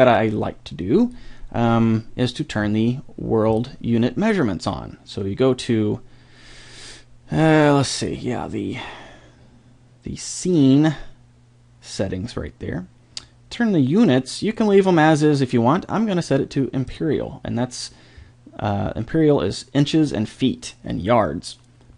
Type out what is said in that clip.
What I like to do is to turn the world unit measurements on. So you go to, let's see, yeah, the scene settings right there. Turn the units, you can leave them as is if you want. I'm going to set it to imperial, and that's imperial is inches and feet and yards.